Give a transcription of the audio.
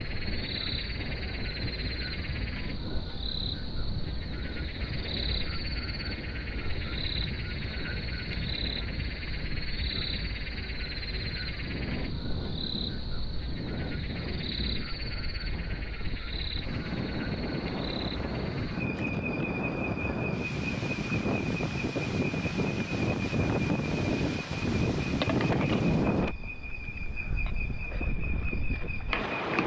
(no speech)